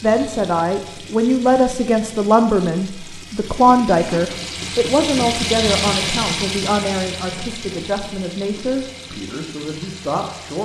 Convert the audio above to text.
Then said I, when you led us against the lumberman, the Klondiker, it wasn't altogether on account of the unerring artistic adjustment of nature? Peter, so that he stopped short